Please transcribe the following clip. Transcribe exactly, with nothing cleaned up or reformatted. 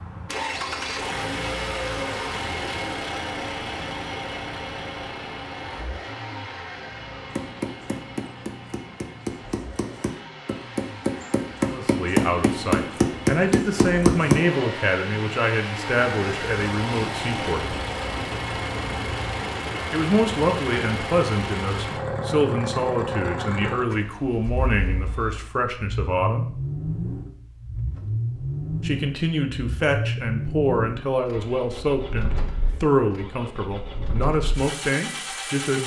Out of sight. And I did the same with my Naval Academy, which I had established at a remote seaport. It was most lovely and pleasant in those sylvan solitudes in the early cool morning in the first freshness of autumn. She continued to fetch and pour until I was well soaked and thoroughly comfortable. Not a smoke bank, just a